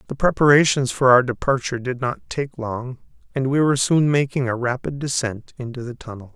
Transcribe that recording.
The preparations for our departure did not take long, and we were soon making a rapid descent into the tunnel.